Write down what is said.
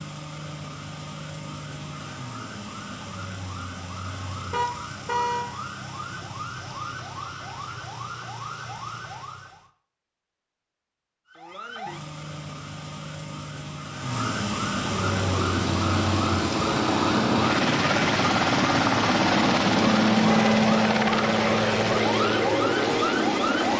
(no speech)